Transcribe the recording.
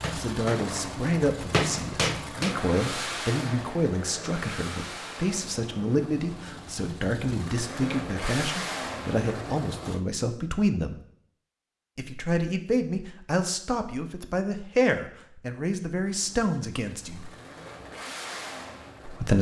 Siddhartha sprang up, listened, recoiled, and recoiling struck at her with a face of such malignity, so darkened and disfigured by passion, that I had almost thrown myself between them. "If you try to evade me, I'll stop you if it's by the hair, and raise the very stones against you."